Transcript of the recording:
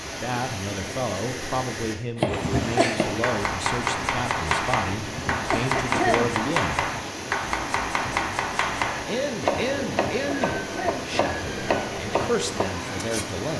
That, another fellow, probably him who had remained below to search the captain's body, came to the door of the inn. In, shouted, and cursed them for their delay.